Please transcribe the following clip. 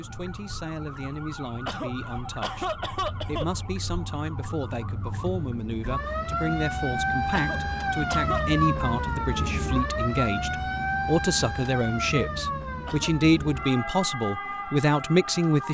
20 sail of the enemy's line to be untouched. It must be some time before they could perform a manoeuvre to bring their force compact to attack any part of the British fleet engaged, or to succour their own ships, which indeed would be impossible without mixing with the